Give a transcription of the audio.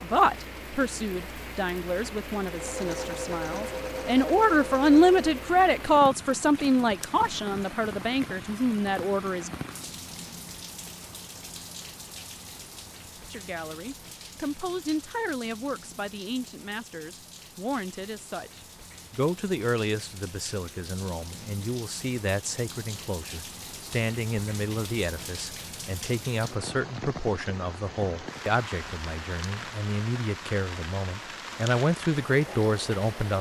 But, pursued Danglers with one of his sinister smiles, an order for unlimited credit calls for something like caution on the part of the banker to whom that order is. Picture gallery, composed entirely of works by the ancient masters, warranted as such. Go to the earliest of the basilicas in Rome, and you will see that sacred enclosure, standing in the middle of the edifice, and taking up a certain proportion of the whole, the object of my journey, and the immediate care of the moment. And I went through the great doors that opened up